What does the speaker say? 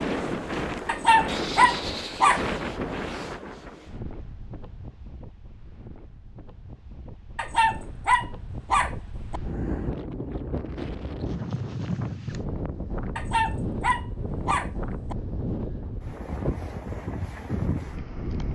(no speech)